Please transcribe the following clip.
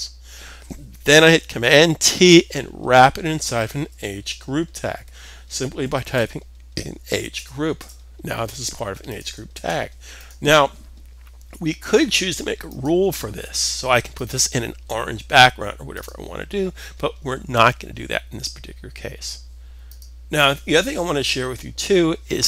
Then I hit Command T and wrap it inside of an H group tag simply by typing in H group. Now this is part of an H group tag. Now we could choose to make a rule for this, so I can put this in an orange background or whatever I want to do, but we're not going to do that in this particular case. Now the other thing I want to share with you too is